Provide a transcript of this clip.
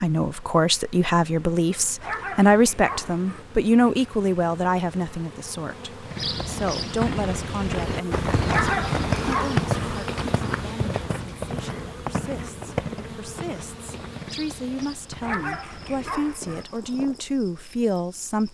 I know, of course, that you have your beliefs, and I respect them, but you know equally well that I have nothing of the sort. So, don't let us conjure up any persists. Teresa, you must tell me. Do I fancy it, or do you, too, feel something?